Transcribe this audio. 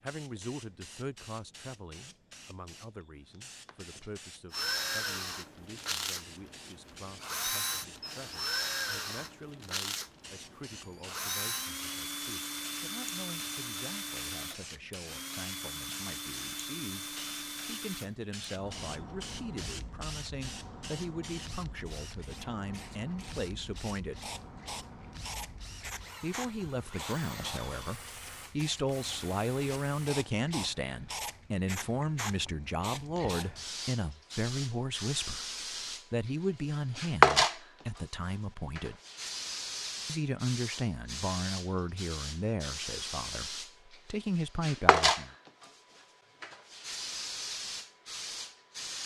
Having resorted to third-class travelling, among other reasons, for the purpose of studying the conditions under which this class of passengers travel, I have naturally made as critical observations as I could. Without knowing exactly how such a show of thankfulness might be received, he contented himself by repeatedly promising that he would be punctual to the time and place appointed. Before he left the grounds, however, he stole slyly around to the candy stand and informed Mr. Job Lord in a very hoarse whisper that he would be on hand at the time appointed. Easy to understand, barring a word here and there, says Father, taking his pipe out of his mouth.